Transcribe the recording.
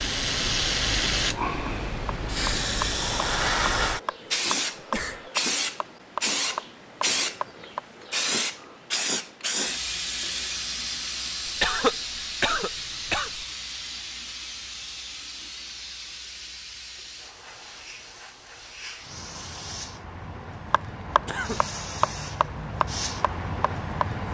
(no speech)